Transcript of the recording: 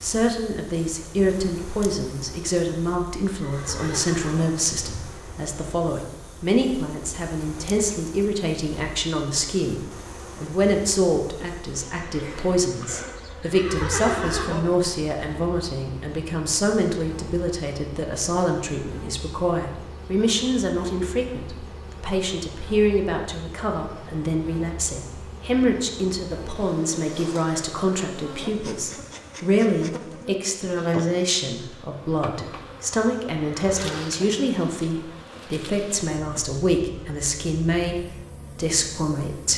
Certain of these irritant poisons exert a marked influence on the central nervous system, as the following. Many plants have an intensely irritating action on the skin, and when absorbed act as active poisons. The victim suffers from nausea and vomiting and becomes so mentally debilitated that asylum treatment is required. Remissions are not infrequent, the patient appearing about to recover and then relapsing. Hemorrhage into the pons may give rise to contracted pupils, rarely externalization of blood. Stomach and intestine is usually healthy. The effects may last a week and the skin may desquamate.